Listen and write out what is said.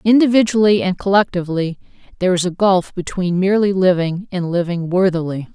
Individually and collectively, there is a gulf between merely living and living worthily.